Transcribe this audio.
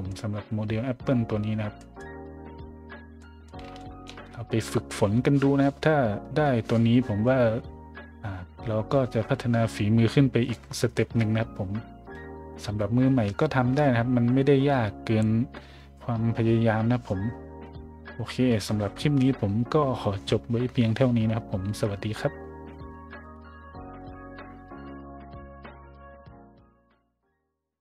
สำหรับโมเดล Apple ตัวนี้นะครับเอาไปฝึกฝนกันดูนะครับถ้าได้ตัวนี้ผมว่าเราก็จะพัฒนาฝีมือขึ้นไปอีกสเต็ปหนึ่งนะครับผมสำหรับมือใหม่ก็ทำได้นะครับมันไม่ได้ยากเกินความพยายามนะผมโอเคสำหรับคลิปนี้ผมก็ขอจบไว้เพียงเท่านี้นะครับผมสวัสดีครับ